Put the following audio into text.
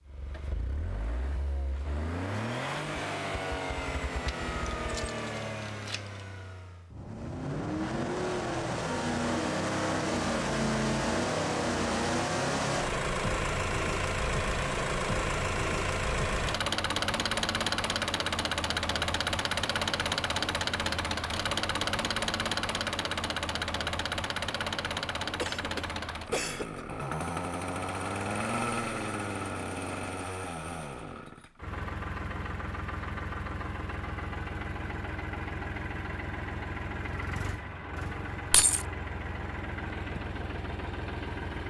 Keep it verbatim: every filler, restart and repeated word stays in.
(no speech)